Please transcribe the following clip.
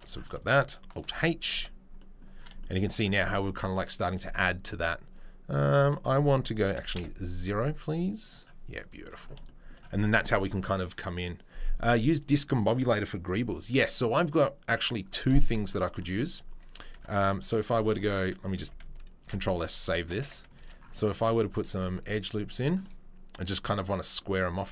So we've got that, Alt-H. And you can see now how we're kind of like starting to add to that. I want to go actually 0, please. Yeah, beautiful. And then that's how we can kind of come in. Use discombobulator for greebles. Yes, so I've got actually 2 things that I could use. So if I were to go, let me just Control S, save this. So if I were to put some edge loops in, I just kind of want to square them off